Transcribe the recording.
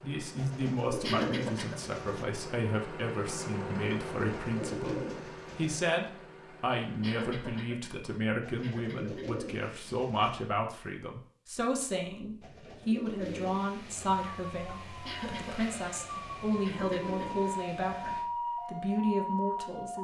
This is the most magnificent sacrifice I have ever seen made for a principal, he said. I never believed that American women would care so much about freedom. So saying, he would have drawn aside her veil, but the princess only held it more closely about her. The beauty of mortals